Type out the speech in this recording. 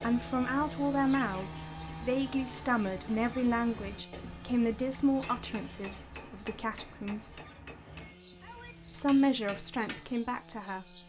and from out all their mouths, vaguely stammered in every language, came the dismal utterances of the catacombs. Some measure of strength came back to her,